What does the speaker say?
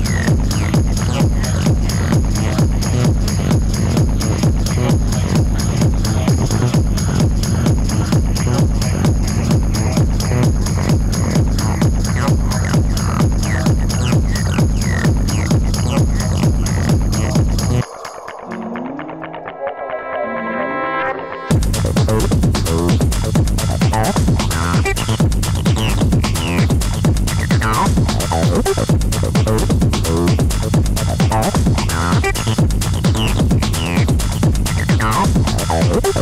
(no speech)